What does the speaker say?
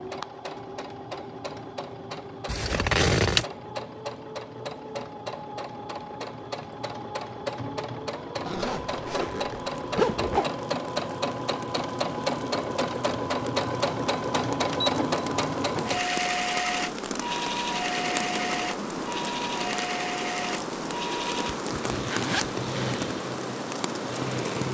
(no speech)